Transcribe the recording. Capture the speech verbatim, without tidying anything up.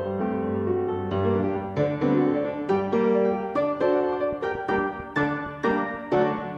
(no speech)